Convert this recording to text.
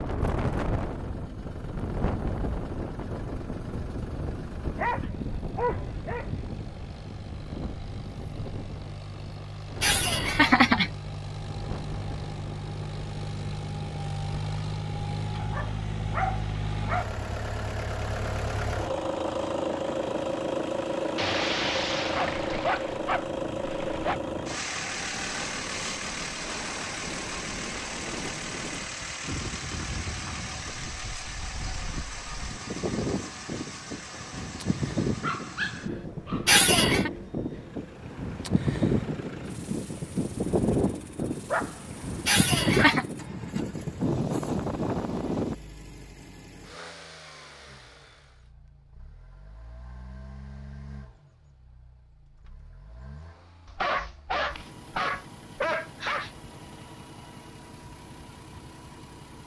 (no speech)